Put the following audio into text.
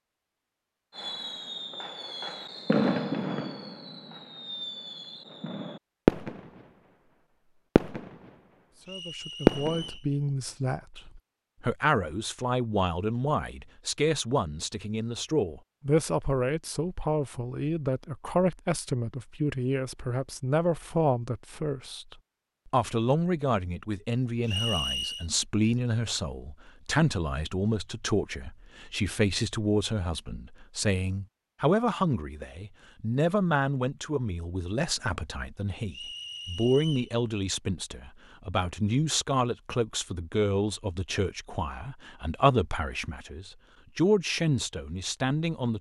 Server should avoid being misled. Her arrows fly wild and wide, scarce one sticking in the straw. This operates so powerfully that a correct estimate of beauty is perhaps never formed at first. After long regarding it with envy in her eyes and spleen in her soul, tantalized almost to torture, she faces towards her husband, saying, "However hungry they, never man went to a meal with less appetite than he." Boring the elderly spinster about new scarlet cloaks for the girls of the church choir and other parish matters, George Shenstone is standing on the